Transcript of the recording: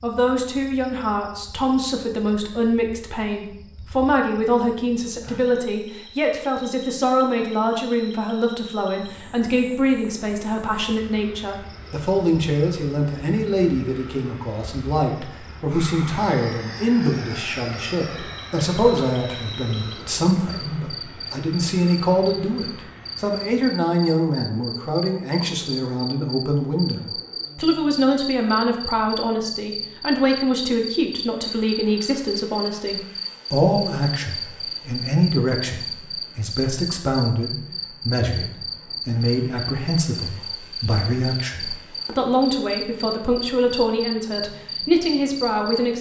Of those two young hearts Tom's suffered the most unmixed pain; for Maggie, with all her keen susceptibility, yet felt as if the sorrow made larger room for her love to flow in, and gave breathing space to her passionate nature. The folding chairs he lent to any lady that he came across and liked, or who seemed tired and invalidish on the ship. I suppose I ought to have done something, but I didn't see any call to do it. Some 8 or 9 young men were crowding anxiously around an open window. Tulliver was known to be a man of proud honesty, and Wakem was too acute not to believe in the existence of honesty. All action, in any direction, is best expounded, measured, and made apprehensible by reaction. I had not long to wait before the punctual attorney entered, knitting his brow with an